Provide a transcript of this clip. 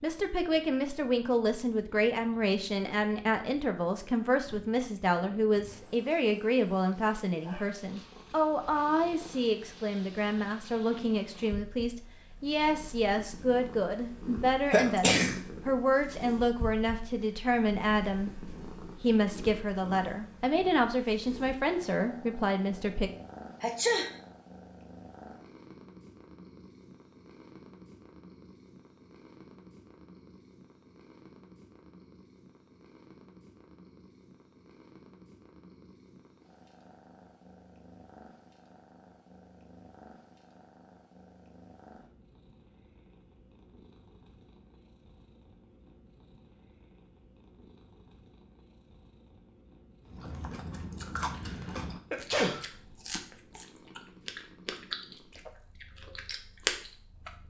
Mr. Pickwick and Mr. Winkle listened with great admiration, and at intervals conversed with Mrs. Dowler, who was a very agreeable and fascinating person. "Oh, I see," exclaimed the Grand Master, looking extremely pleased. "Yes, yes, good, good. Better and better." Her words and look were enough to determine Adam. He must give her the letter. "I made an observation to my friend, sir," replied Mr. Pickwick. "Hatcha!"